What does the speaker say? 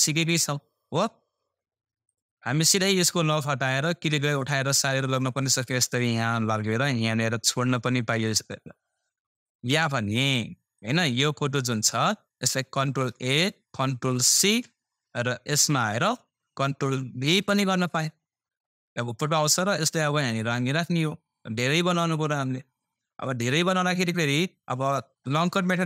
सिकेकै छौँ हो हामी सिधै यसको लफ हटाएर किले उठाएर सारेर लग्न पनि सके जस्तै यहाँ लगेर यहाँनिर छोड्न पनि पाइयो या भने हैन यो फोटो जुन छ यसलाई कन्ट्रोल ए कन्ट्रोल सी र यसमा आएर कन्ट्रोल भी पनि गर्न पाए अब फोटो आउँछ र यसले अब यहाँ राख्ने हो धेरै बनाउनु पर्यो हामीले अब धेरै बनाउँदाखेरि फेरि अब लङ कट मेथड